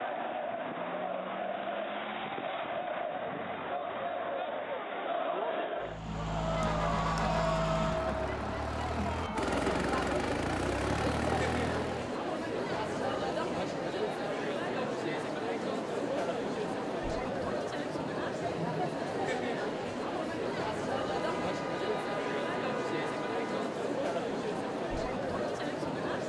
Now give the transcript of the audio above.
(no speech)